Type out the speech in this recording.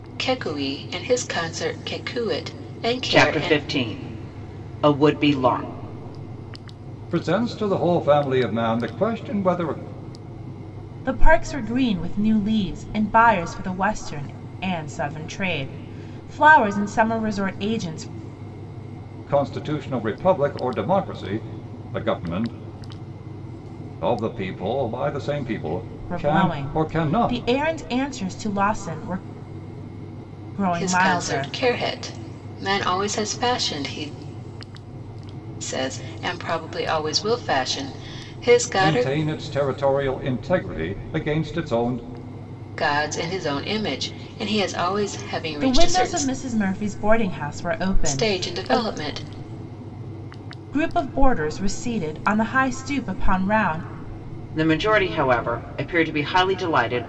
Kekui and his consort Kekuit and Chapter 15. A Would-Be Lark presents to the whole family of man the question whether... The parks were green with new leaves and buyers for the western and southern trade. Flowers and summer resort agents. Constitutional republic or democracy, the government of the people by the same people, can or cannot. The errant answers to Lawson were growing his milder. Carehit. Man always has fashioned, he says, and probably always will fashion. His God maintain its territorial integrity against its own gods in his own image, and he is always having reached the windows of Mrs. Murphy's boarding house were open. Stage in development. A group of boarders were seated on the high stoop upon round. The majority, however, appeared to be highly delighted